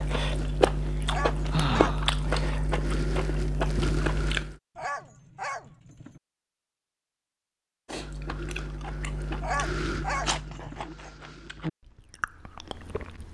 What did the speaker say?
(no speech)